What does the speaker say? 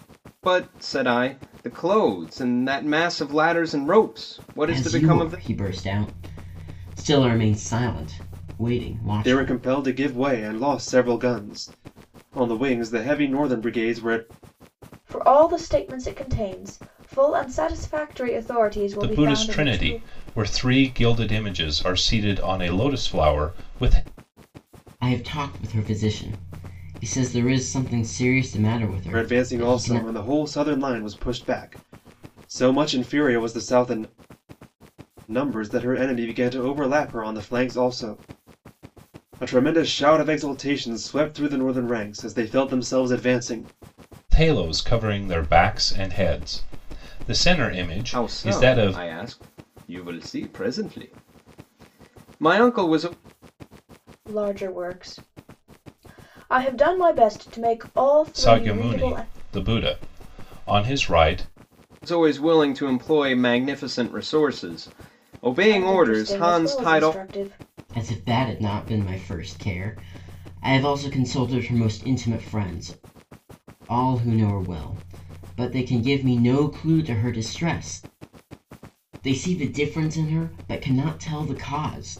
"But," said I, "the clothes, and that mass of ladders and ropes, what is to become of them?" He burst out. Still I remained silent, waiting, watching. "They were compelled to give way and lost several guns. On the wings, the heavy northern brigades were at..." For all the statements it contains, full and satisfactory authorities will be found. The Buddhist Trinity, where 3 gilded images are seated on a lotus flower with... I have talked with her physician. He says there is something serious the matter with her. We're advancing also, and the whole southern line was pushed back. So much inferior was the South in numbers that her enemy began to overlap her on the flanks also. A tremendous shout of exultation swept through the northern ranks as they felt themselves advancing. Halos covering their backs and heads. The center image is that of... I asked. "You will see presently." My uncle was a... Larger works. I have done my best to make all 3 Sakyamuni, the Buddha. On his right... was always willing to employ magnificent resources. Obeying orders, Hans tied off... As if that had not been my first care, I have also consulted her most intimate friends, all who know her well, but they can give me no clue to her distress. They see the difference in her, but cannot tell the cause.